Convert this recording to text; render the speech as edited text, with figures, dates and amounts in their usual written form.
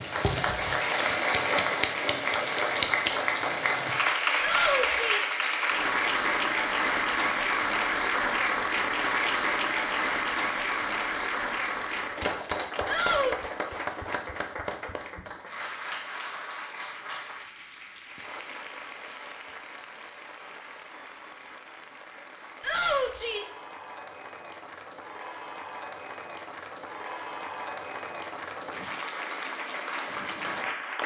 (no speech)